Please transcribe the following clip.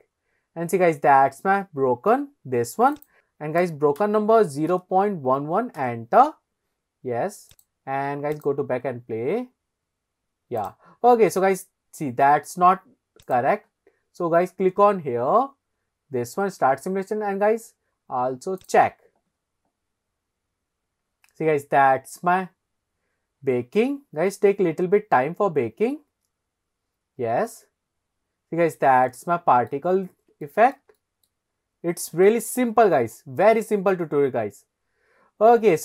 And see guys, that's my broken, this one. And guys, broken number 0.11, enter. Yes. And guys, go to back and play. Yeah. Okay, so guys, see, that's not correct. So guys, click on here. This one, start simulation, and guys, also check. See guys, that's my baking. Guys, take a little bit time for baking. Yes. See guys, that's my particle effect. It's really simple guys. Very simple tutorial guys. Okay.